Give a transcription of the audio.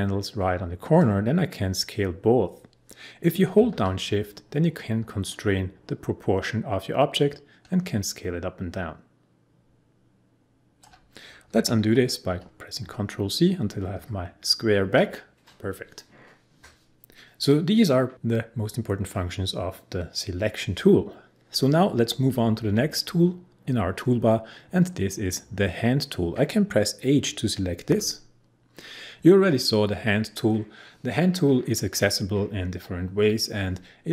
handles right on the corner, then I can scale both. If you hold down Shift, then you can constrain the proportion of your object and can scale it up and down. Let's undo this by pressing Ctrl+C until I have my square back. Perfect. So these are the most important functions of the selection tool. So now let's move on to the next tool in our toolbar, and this is the hand tool. I can press H to select this. You already saw the hand tool. The hand tool is accessible in different ways, and